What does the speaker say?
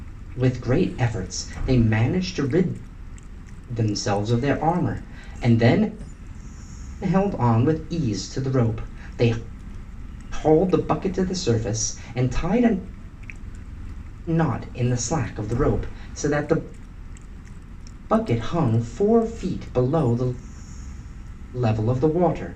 With great efforts, they managed to rid themselves of their armor, and then held on with ease to the rope. They hauled the bucket to the surface and tied a knot in the slack of the rope so that the bucket hung 4 feet below the level of the water.